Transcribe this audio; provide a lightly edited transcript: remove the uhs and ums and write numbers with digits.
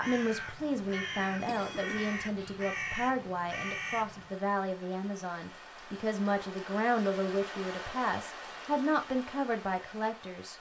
Min was pleased when he found out that we intended to go up the Paraguay and across into the valley of the Amazon, because much of the ground over which we were to pass had not been covered by collectors.